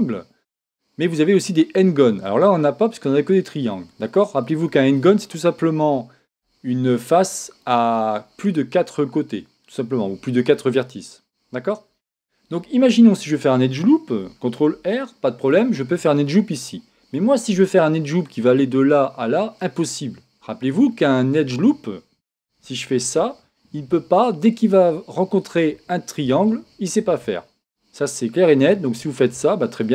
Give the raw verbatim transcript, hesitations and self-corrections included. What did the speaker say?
Mais vous avez aussi des n-gon. Alors là, on n'a pas, parce qu'on n'a que des triangles. D'accord? Rappelez-vous qu'un n-gon, c'est tout simplement une face à plus de quatre côtés. Tout simplement, ou plus de quatre vertices. D'accord? Donc, imaginons si je veux faire un edge loop, contrôle R, pas de problème, je peux faire un edge loop ici. Mais moi, si je veux faire un edge loop qui va aller de là à là, impossible. Rappelez-vous qu'un edge loop, si je fais ça, il ne peut pas, dès qu'il va rencontrer un triangle, il ne sait pas faire. Ça, c'est clair et net. Donc, si vous faites ça, bah, très bien.